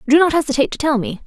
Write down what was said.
Do not hesitate to tell me.